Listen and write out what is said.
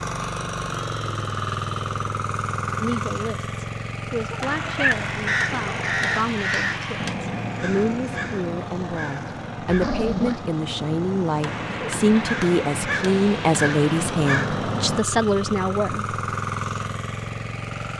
Nico lifts. Through his black sheriff and the cloud, abominable tilt. The moon was clear and bright, and the pavement in the shining light seemed to be as clean as a lady's hand, which the settlers now were.